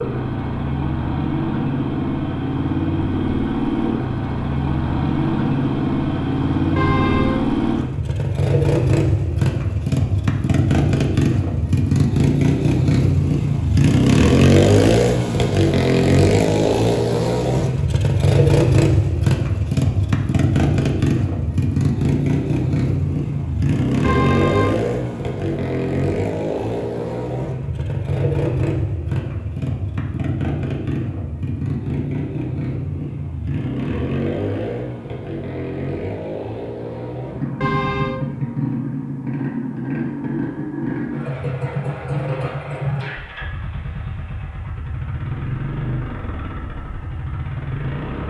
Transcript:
(no speech)